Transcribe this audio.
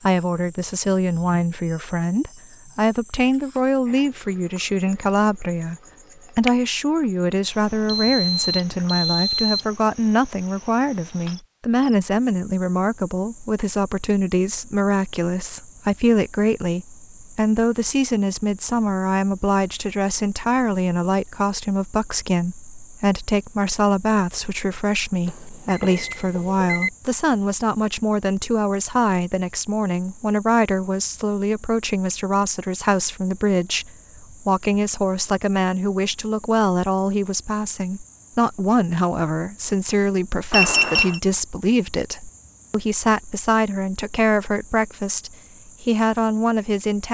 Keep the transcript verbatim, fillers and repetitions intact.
I have ordered the Sicilian wine for your friend. I have obtained the royal leave for you to shoot in Calabria, and I assure you it is rather a rare incident in my life to have forgotten nothing required of me. The man is eminently remarkable, with his opportunities miraculous. I feel it greatly, and though the season is midsummer, I am obliged to dress entirely in a light costume of buckskin, and take Marsala baths which refresh me, at least for the while. The sun was not much more than two hours high the next morning, when a rider was slowly approaching Mister Rossiter's house from the bridge, walking his horse like a man who wished to look well at all he was passing. Not one, however, sincerely professed that he disbelieved it. He sat beside her and took care of her at breakfast. He had on one of his intense